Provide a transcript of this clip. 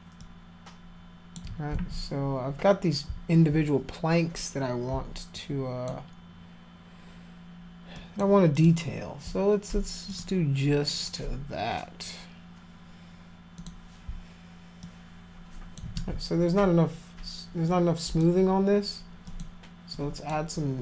Alright, so I've got these individual planks that I want to detail. So let's do just that. Right, so there's not enough smoothing on this. So let's add some